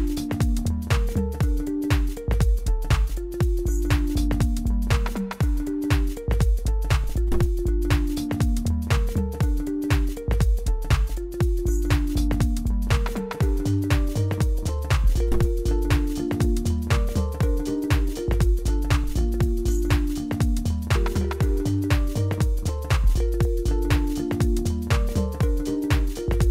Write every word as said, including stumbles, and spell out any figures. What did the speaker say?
(no speech)